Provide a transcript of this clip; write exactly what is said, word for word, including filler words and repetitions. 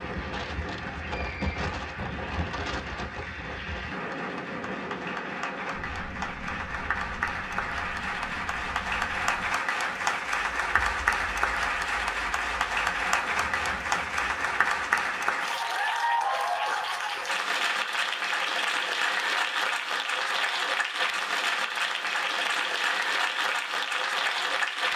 (no speech)